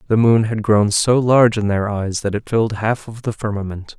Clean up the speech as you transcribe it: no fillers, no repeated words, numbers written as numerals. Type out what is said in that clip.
The moon had grown so large in their eyes that it filled half of the firmament.